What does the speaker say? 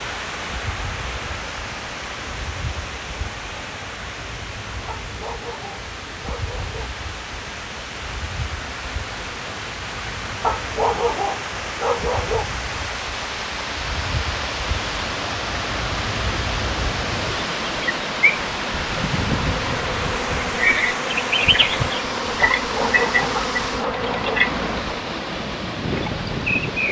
(no speech)